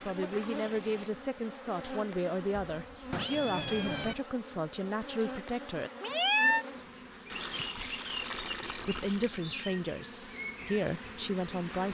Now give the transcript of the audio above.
Probably he never gave it a second's thought one way or the other. But hereafter you had better consult your natural protector with indifferent strangers. Here, she went on brightly,